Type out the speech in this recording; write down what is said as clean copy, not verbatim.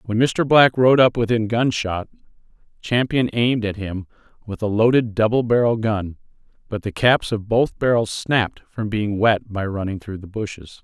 When Mr. Black rode up within gunshot, Champion aimed at him with a loaded double-barrel gun, but the caps of both barrels snapped from being wet by running through the bushes.